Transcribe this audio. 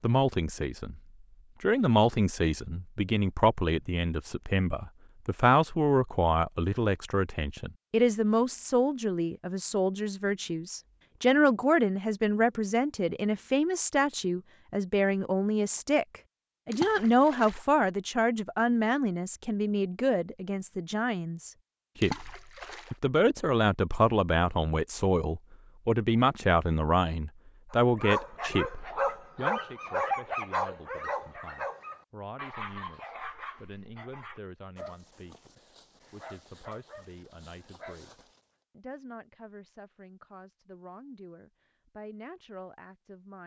The molting season. During the molting season, beginning properly at the end of September, the fowls will require a little extra attention. It is the most soldierly of a soldier's virtues. General Gordon has been represented in a famous statue as bearing only a stick. I do not know how far the charge of unmanliness can be made good against the giants. Kip. If the birds are allowed to puddle about on wet soil, or to be much out in the rain, they will get chip. Young chicks are especially liable to this complaint. Varieties are numerous, but in England there is only one species, which is supposed to be a native breed. It does not cover suffering caused to the wrongdoer by natural acts of mind.